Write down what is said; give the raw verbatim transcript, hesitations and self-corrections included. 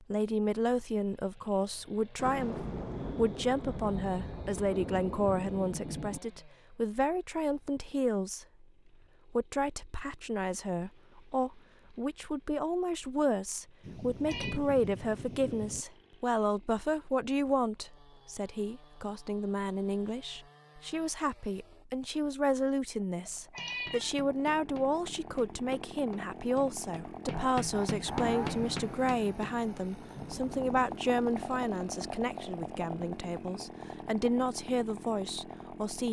Lady Midlothian, of course, would triumph, would jump upon her, as Lady Glencora had once expressed it, with very triumphant heels, would try to patronize her, or, which would be almost worse, would make a parade of her forgiveness. "Well, old buffer, what do you want?" said he, accosting the man in English. She was happy, and she was resolute in this, that she would now do all she could to make him happy also. De Parcels explained to Mister Grey behind them something about German finances connected with gambling tables, and did not hear the voice or see